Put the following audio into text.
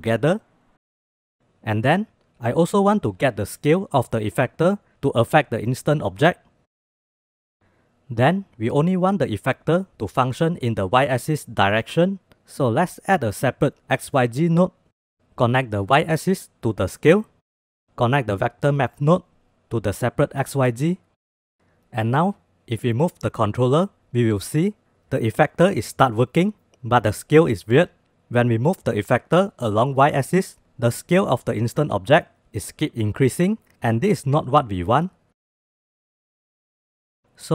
together. And then I also want to get the scale of the effector to affect the instant object. Then we only want the effector to function in the y-axis direction, so let's add a separate XYZ node, connect the y-axis to the scale, connect the vector map node to the separate XYZ. And now, if we move the controller, we will see the effector is start working, but the scale is weird. When we move the effector along y-axis, the scale of the instant object is keep increasing, and this is not what we want.